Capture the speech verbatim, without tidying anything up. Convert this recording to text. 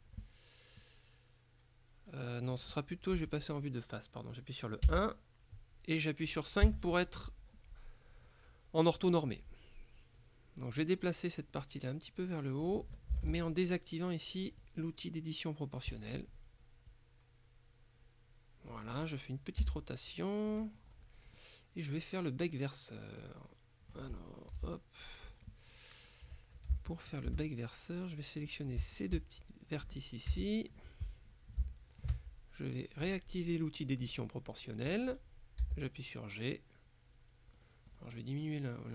Euh, non, ce sera plutôt, je vais passer en vue de face, pardon. J'appuie sur le un et j'appuie sur cinq pour être en orthonormé. Donc je vais déplacer cette partie-là un petit peu vers le haut, mais en désactivant ici l'outil d'édition proportionnelle. Voilà, je fais une petite rotation et je vais faire le bec verseur. Alors, hop. Pour faire le bec verseur, je vais sélectionner ces deux petits vertices ici. Je vais réactiver l'outil d'édition proportionnelle. J'appuie sur G. Alors, je vais diminuer